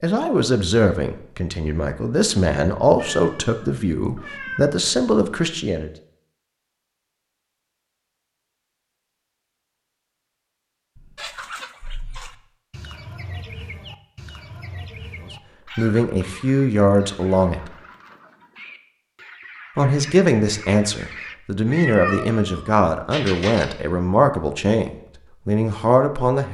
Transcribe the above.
As I was observing, continued Michael, this man also took the view that the symbol of Christianity moving a few yards along it. On his giving this answer, the demeanor of the image of God underwent a remarkable change. Leaning hard upon the